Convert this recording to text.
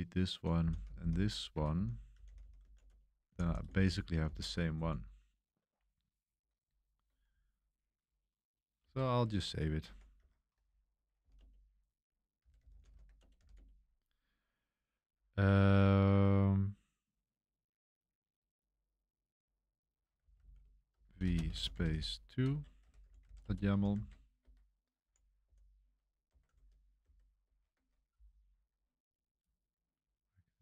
this one and this one, then I basically have the same one. So I'll just save it. V space 2.yaml.